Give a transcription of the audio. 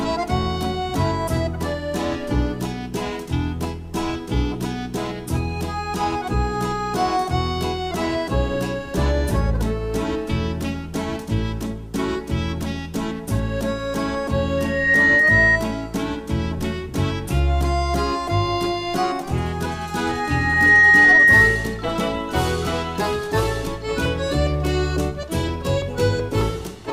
(no speech)